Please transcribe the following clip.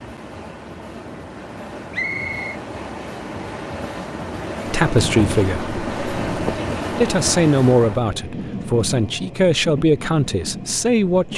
Tapestry figure. Let us say no more about it, for Sanchica shall be a countess, say what